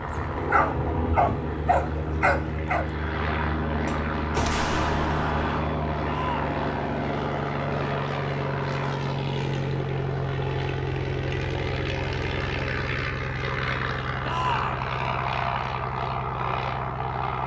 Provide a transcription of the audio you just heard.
(no speech)